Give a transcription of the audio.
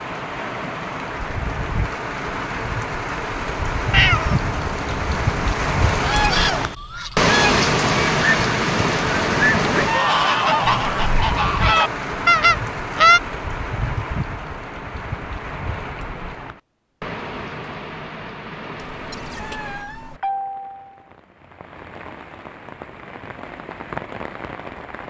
(no speech)